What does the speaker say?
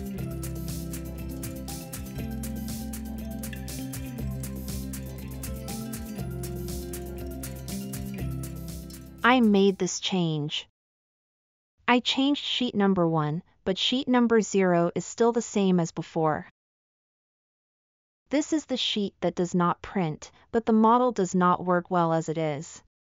I made this change. I changed sheet number 1, but sheet number 0 is still the same as before. This is the sheet that does not print, but the model does not work well as it is.